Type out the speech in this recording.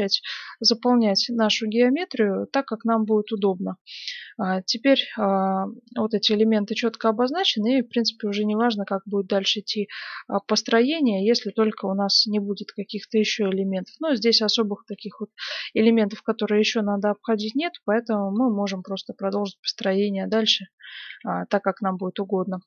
опять заполнять нашу геометрию так, как нам будет удобно. Теперь вот эти элементы четко обозначены, и в принципе уже не важно, как будет дальше идти построение, если только у нас не будет каких-то еще элементов. Но здесь особых таких вот элементов, которые еще надо обходить, нет, поэтому мы можем просто продолжить построение дальше так, как нам будет угодно.